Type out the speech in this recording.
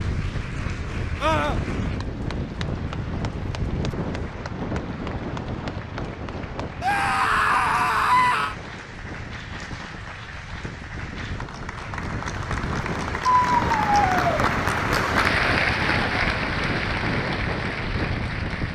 (no speech)